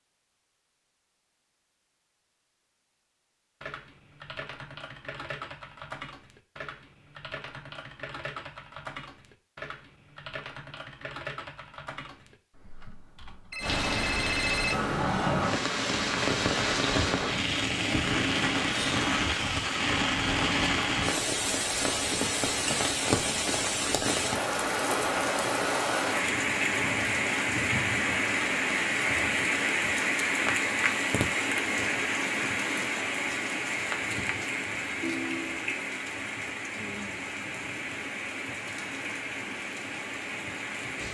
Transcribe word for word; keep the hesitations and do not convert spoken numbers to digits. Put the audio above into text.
(no speech)